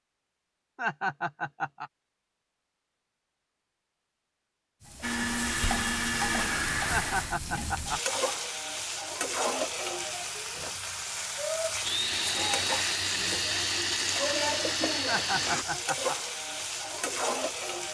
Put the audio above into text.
(no speech)